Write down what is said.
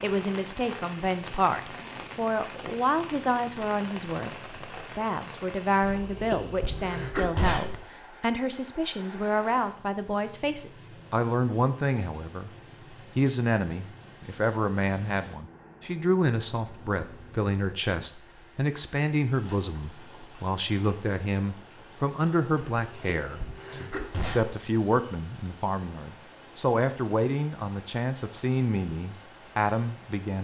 It was a mistake on Ben's part, for while his eyes were on his work, Babs were devouring the bill which Sam still held, and her suspicions were aroused by the boys' faces. I learned one thing, however. He is an enemy, if ever a man had one. She drew in a soft breath, filling her chest and expanding her bosom, while she looked at him from under her black hair, except a few workmen in the farmyard. So after waiting on the chance of seeing Mimi, Adam began